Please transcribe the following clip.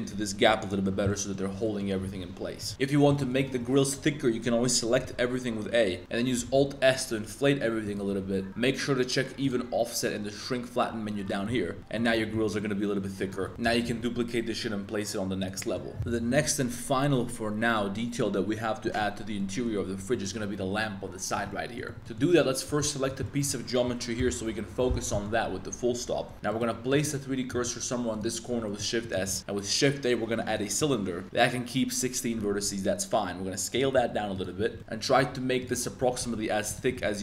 into this gap a little bit better so that they're holding everything in place. If you want to make the grills thicker, you can always select everything with A and then use Alt-S to inflate everything a little bit. Make sure to check even offset in the shrink flatten menu down here, and now your grills are going to be a little bit thicker. Now you can duplicate this shit and place it on the next level. The next and final for now detail that we have to add to the interior of the fridge is going to be the lamp on the side right here. To do that, let's first select a piece of geometry here so we can focus on that with the full stop. Now we're going to place the 3D cursor somewhere on this corner with Shift S, and with Shift A we're going to add a cylinder that can keep 16 vertices. That's fine. We're going to scale that down a little bit and try to make this approximately as thick as